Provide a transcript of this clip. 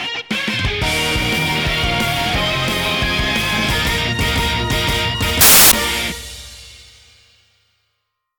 (no speech)